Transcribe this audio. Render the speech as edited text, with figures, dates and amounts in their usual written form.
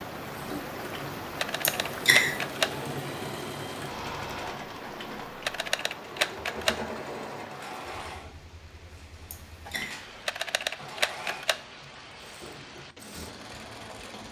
(no speech)